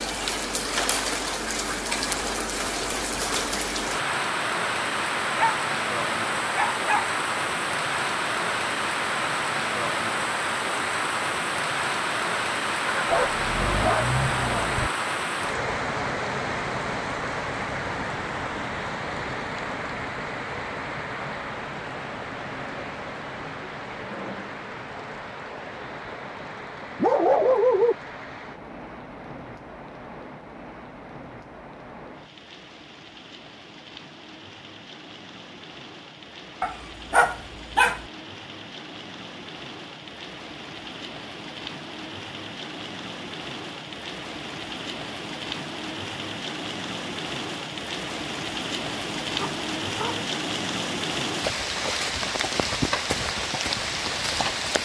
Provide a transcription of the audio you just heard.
(no speech)